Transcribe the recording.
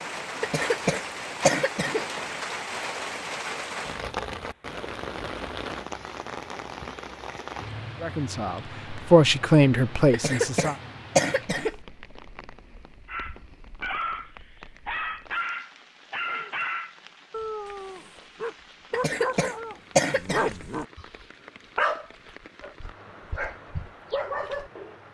Reconciled before she claimed her place in society.